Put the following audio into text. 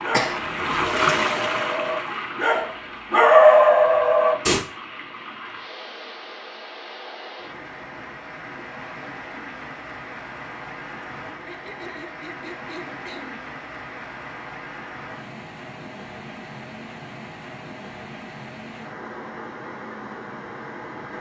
(no speech)